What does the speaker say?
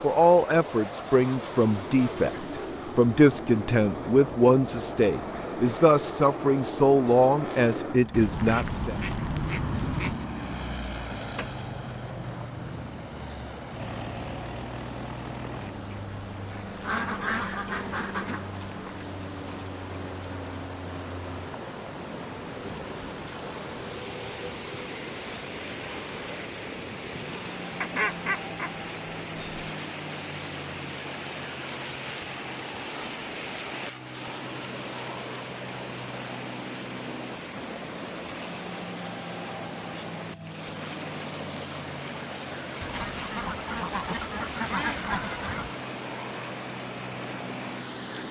For all effort springs from defect, from discontent with one's estate, is thus suffering so long as it is not set.